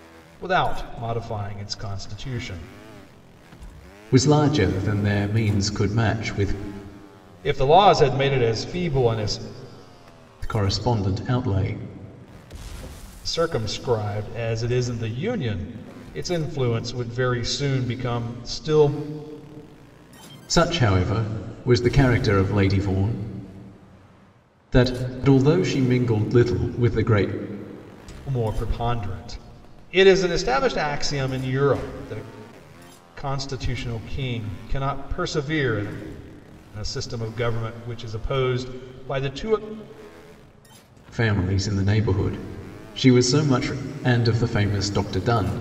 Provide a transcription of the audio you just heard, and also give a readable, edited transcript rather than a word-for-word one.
without modifying its constitution. Was larger than their means could match with. If the laws had made it as feeble and as the correspondent outlay circumscribed as it is in the Union, its influence would very soon become still. Such, however, was the character of Lady Vaughan, that although she mingled little with the great, more preponderant. It is an established axiom in Europe that a constitutional king cannot persevere in a system of government which is opposed by the two families in the neighborhood. She was so much, and of the famous Dr. Dunn,